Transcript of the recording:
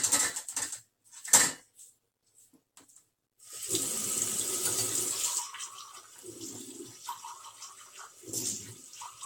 (no speech)